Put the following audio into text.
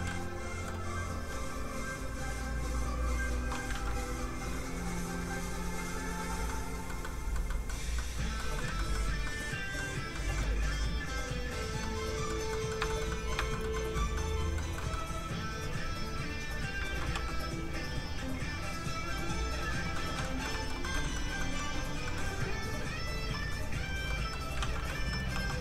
(no speech)